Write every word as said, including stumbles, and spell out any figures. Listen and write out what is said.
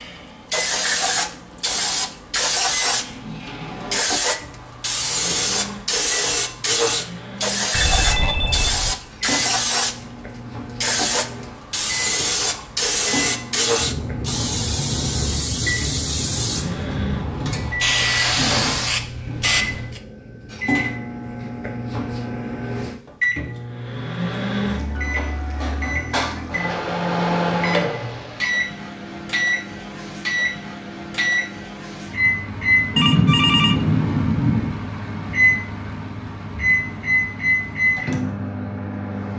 (no speech)